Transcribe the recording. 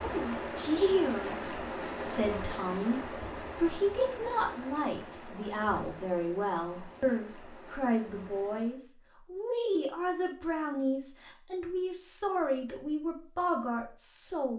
"Oh, dear!" said Tommy, for he did not like the Owl very well. cried the boys. "We are the Brownies, and we're sorry that we were boggarts so.